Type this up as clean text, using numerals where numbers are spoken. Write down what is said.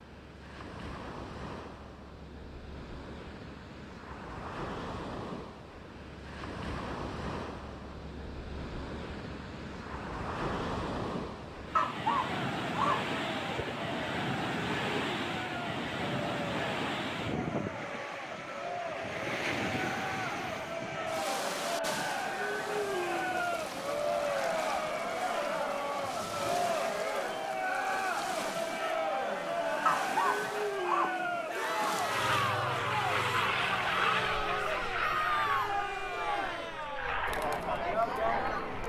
(no speech)